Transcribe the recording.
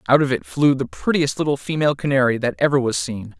Out of it flew the prettiest little female canary that ever was seen.